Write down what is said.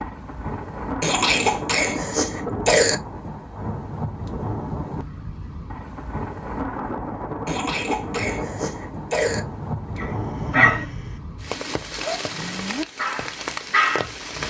(no speech)